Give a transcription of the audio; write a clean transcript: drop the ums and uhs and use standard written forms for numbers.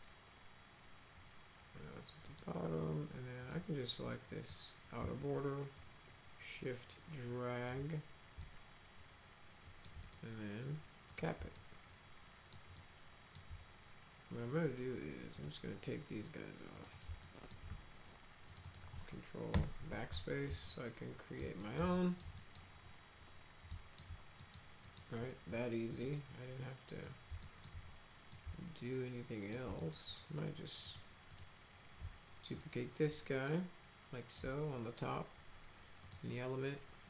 It's at the bottom, and then I can just select this outer border, shift drag, and then cap it. What I'm going to do is I'm just going to take these guys off. Control backspace so I can create my own. Alright, that easy. I didn't have to do anything else. I might just duplicate this guy like so on the top in the element,